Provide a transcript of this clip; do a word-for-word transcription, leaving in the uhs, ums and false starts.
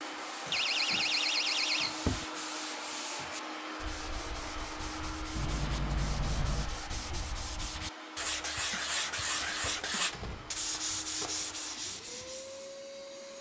(no speech)